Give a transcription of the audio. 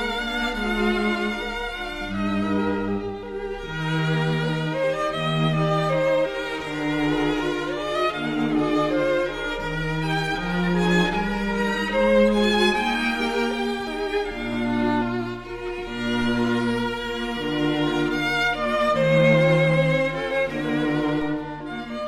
(no speech)